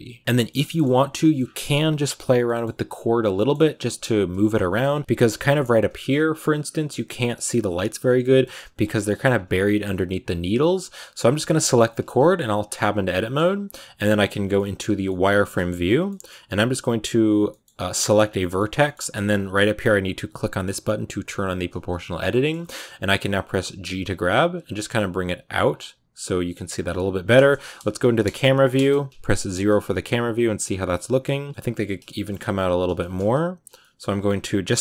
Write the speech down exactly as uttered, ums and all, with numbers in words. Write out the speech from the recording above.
And then if you want to, you can just play around with the cord a little bit just to move it around, because kind of right up here, for instance, you can't see the lights very good because they're kind of buried underneath the needles. So I'm just going to select the cord and I'll tab into edit mode, and then I can go into the wireframe view, and I'm just going to Uh, select a vertex, and then right up here I need to click on this button to turn on the proportional editing, and I can now press G to grab and just kind of bring it out so you can see that a little bit better. Let's go into the camera view, press zero for the camera view and see how that's looking. I think they could even come out a little bit more. So I'm going to just